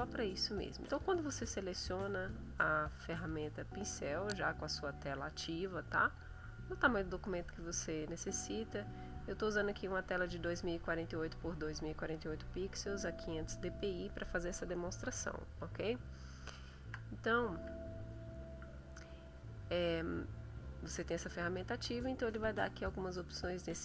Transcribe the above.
para isso mesmo. Então, quando você seleciona a ferramenta pincel, já com a sua tela ativa, tá? No tamanho do documento que você necessita, eu estou usando aqui uma tela de 2048 por 2048 pixels a 500 dpi para fazer essa demonstração, ok? Então, você tem essa ferramenta ativa, então ele vai dar aqui algumas opções nesse